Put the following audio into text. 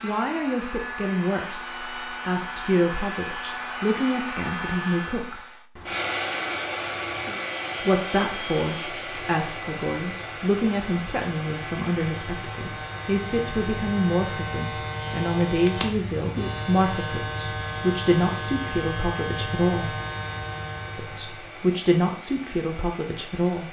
"Why are your fits getting worse?" asked Fyodor Pavlovich, looking askance at his new cook. "What's that for?" asked Grigory, looking at him threateningly from under his spectacles. His fits were becoming more frequent, and on the days he was ill, Marfa cooked, which did not suit Fyodor Pavlovich at all.